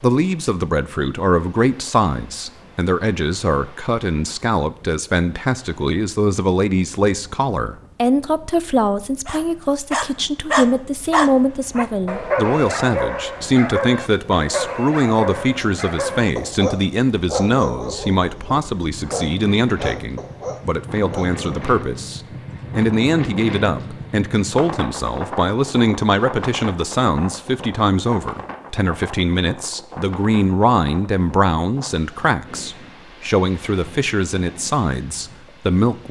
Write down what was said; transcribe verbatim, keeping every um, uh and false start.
The leaves of the breadfruit are of great size, and their edges are cut and scalloped as fantastically as those of a lady's lace collar. Anne dropped her flowers and sprang across the kitchen to him at the same moment as Morell. The royal savage seemed to think that by screwing all the features of his face into the end of his nose, he might possibly succeed in the undertaking, but it failed to answer the purpose, and in the end he gave it up, and consoled himself by listening to my repetition of the sounds fifty times over. Ten or fifteen minutes, the green rind embrowns and cracks, showing through the fissures in its sides the milk